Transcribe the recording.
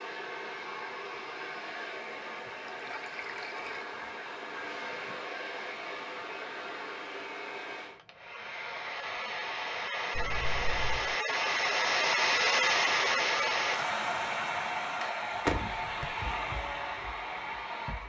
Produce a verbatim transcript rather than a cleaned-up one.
(no speech)